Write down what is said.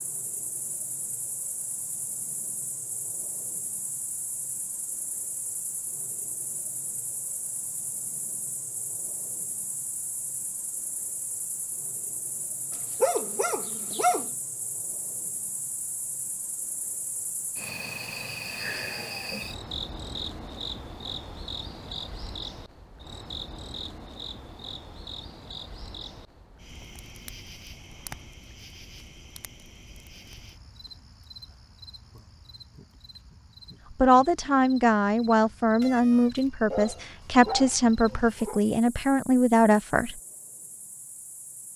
But all the time Guy, while firm and unmoved in purpose, kept his temper perfectly and apparently without effort.